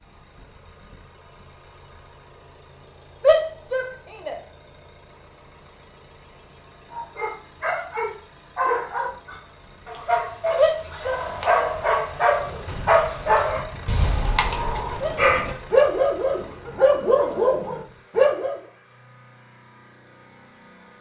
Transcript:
Mr. Penis! Mr. Penis!